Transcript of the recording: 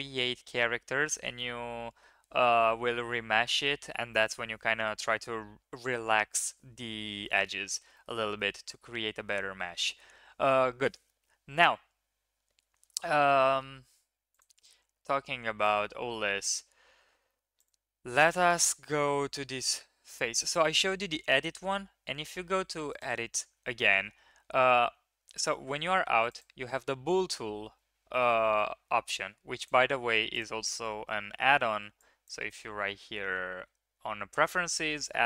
create characters and you will remesh it, and that's when you kind of try to relax the edges a little bit to create a better mesh. Good. Now, talking about all this, let us go to this face. So I showed you the edit one, and if you go to edit again, so when you are out, you have the bool tool option, which by the way is also an add-on. So if you write here on the preferences,